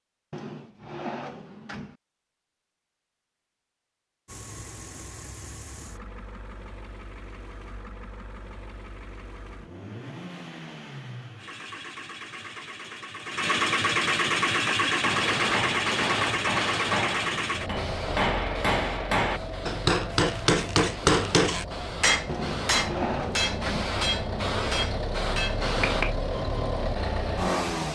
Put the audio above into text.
(no speech)